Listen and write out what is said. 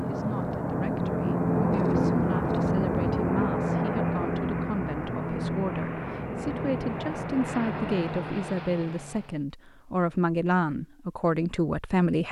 is not a directory. Very soon after celebrating Mass, he had gone to the convent of his order, situated just inside the gate of Isabel II, or of Magellan, according to what family